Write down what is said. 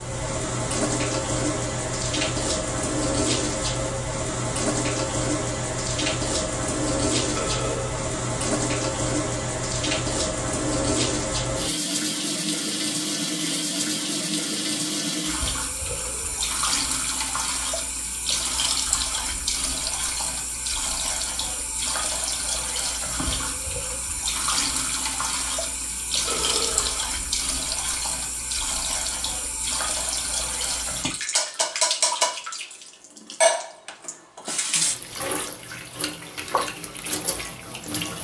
(no speech)